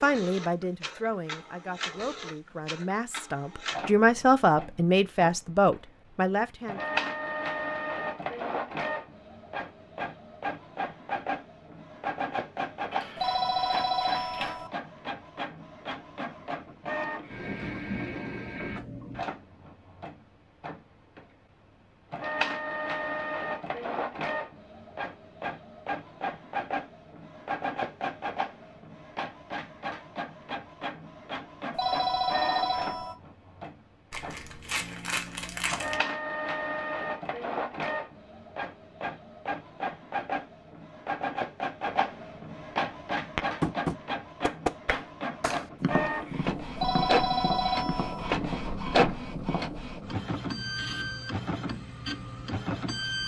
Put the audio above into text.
Finally, by dint of throwing, I got the rope loop round a mast stump, drew myself up, and made fast the boat. My left hand...